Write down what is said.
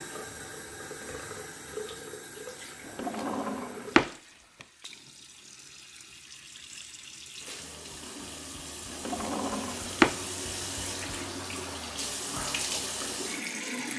(no speech)